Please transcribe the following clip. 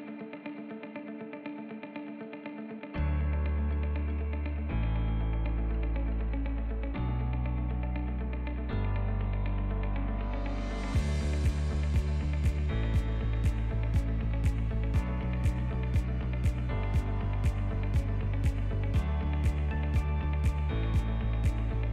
(no speech)